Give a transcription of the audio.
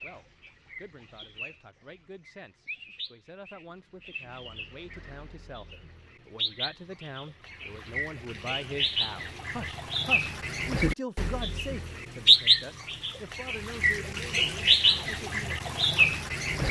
Well, Gudbrand thought his wife talked right good sense, so he set off at once with the cow on his way to town to sell her. But when he got to the town, there was no one who would buy his cow. Hush, hush! Keep still, for God's sake, said the princess. Your father knows you're the man.